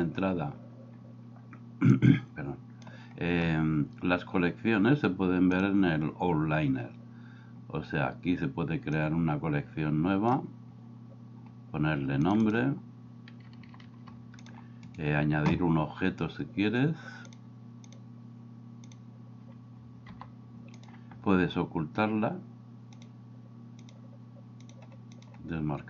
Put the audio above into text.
entrada. Perdón. Las colecciones se pueden ver en el outliner, o sea, aquí se puede crear una colección nueva, ponerle nombre, añadir un objeto si quieres, puedes ocultarla, desmarcar